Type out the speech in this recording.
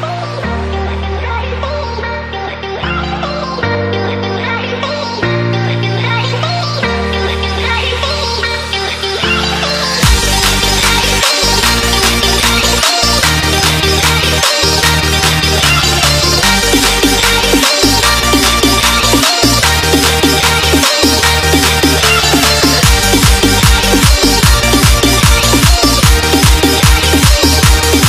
(no speech)